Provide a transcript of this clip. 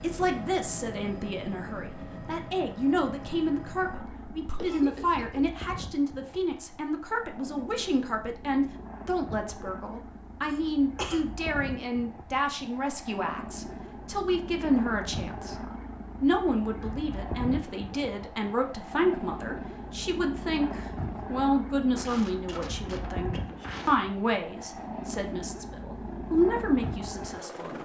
"It's like this," said Anthea in a hurry. "That egg, you know, that came in the carpet. We put it in the fire, and it hatched into the phoenix, and the carpet was a wishing carpet, and—" "Don't let's gurgle. I mean, do daring and dashing rescue acts, till we've given her a chance. No one would believe it, and if they did, and wrote to thank Mother, she would think—well, goodness only knew what she would think. Trying ways," said Miss Spittle, "will never make you successful in